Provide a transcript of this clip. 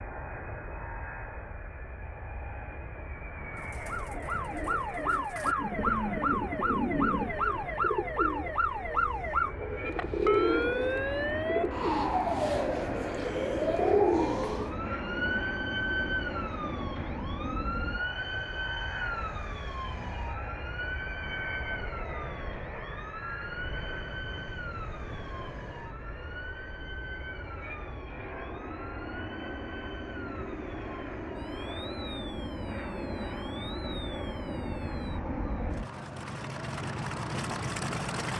(no speech)